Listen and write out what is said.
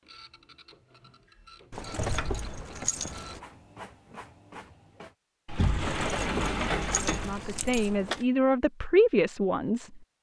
Not the same as either of the previous ones.